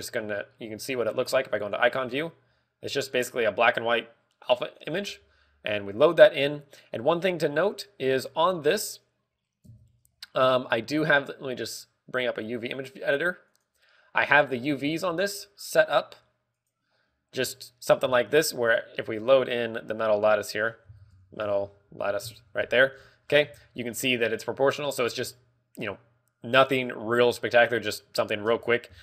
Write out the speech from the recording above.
you can see what it looks like if I go into icon view. It's just basically a black and white alpha image, and we load that in. And one thing to note is on this, I do have, let me just bring up a UV image editor. I have the UVs on this set up just something like this, where if we load in the metal lattice here, metal lattice right there, okay, you can see that it's proportional. So it's just, you know, nothing real spectacular, just something real quick.